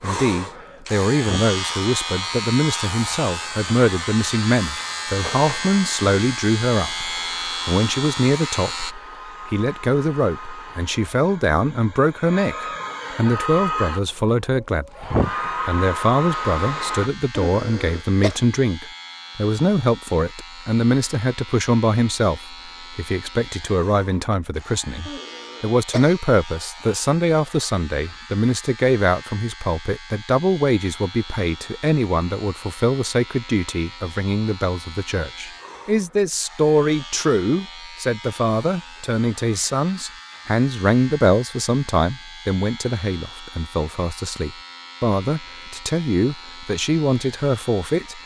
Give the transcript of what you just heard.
Indeed, there were even those who whispered that the minister himself had murdered the missing men, though Halfman slowly drew her up, and when she was near the top, he let go the rope, and she fell down and broke her neck, and the 12 brothers followed her gladly, and their father's brother stood at the door and gave them meat and drink. There was no help for it, and the minister had to push on by himself, if he expected to arrive in time for the christening. It was to no purpose that Sunday after Sunday the minister gave out from his pulpit that double wages would be paid to anyone that would fulfill the sacred duty of ringing the bells of the church. "Is this story true?" said the father, turning to his sons. Hans rang the bells for some time, then went to the hayloft and fell fast asleep. "Father, to tell you that she wanted her forfeit